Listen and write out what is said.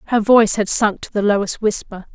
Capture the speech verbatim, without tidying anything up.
Her voice had sunk to the lowest whisper.